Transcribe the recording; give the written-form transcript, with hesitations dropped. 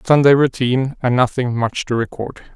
Sunday routine and nothing much to record.